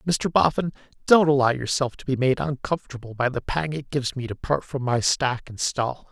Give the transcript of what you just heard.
Mr. Boffin, don't allow yourself to be made uncomfortable by the pang it gives me to part from my stack and stall.